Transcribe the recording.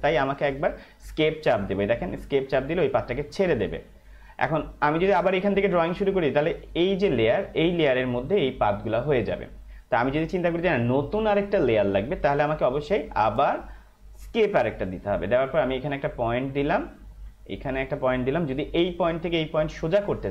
তাই আমাকে একবার স্কেপ চাপ দেবে, দেখেন স্কেপ চাপ দিলে ওই পাতটাকে ছেড়ে দেবে। এখন আমি যদি আবার এখান থেকে ড্রয়িং শুরু করি তাহলে এই যে লেয়ার, এই লেয়ারের মধ্যে এই পাতগুলো হয়ে যাবে। তা আমি যদি চিন্তা করি যে না নতুন আরেকটা লেয়ার লাগবে, তাহলে আমাকে অবশ্যই আবার স্কেপ আরেকটা দিতে হবে। দেওয়ার পর আমি এখানে একটা পয়েন্ট দিলাম, এখানে একটা পয়েন্ট দিলাম। যদি এই পয়েন্ট থেকে এই পয়েন্ট সোজা করতে